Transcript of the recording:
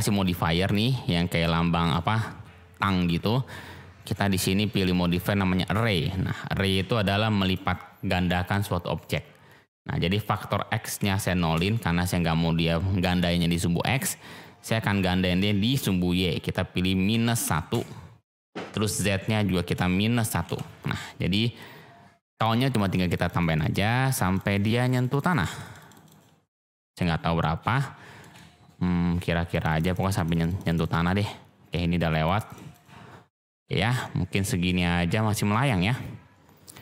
modifier nih yang kayak lambang tang gitu. Kita di sini pilih modifier namanya array. Nah, array itu adalah melipat gandakan suatu objek. Nah, jadi faktor X-nya saya nolin karena saya nggak mau dia gandainya di sumbu X. Saya akan gandain dia di sumbu Y. Kita pilih -1. Terus Z-nya juga kita -1. Nah, jadi count-nya cuma tinggal kita tambahin aja sampai dia nyentuh tanah. Saya nggak tahu berapa. Kira-kira aja pokoknya sampai nyentuh tanah deh. Oke, ini udah lewat. Ya, mungkin segini aja masih melayang ya.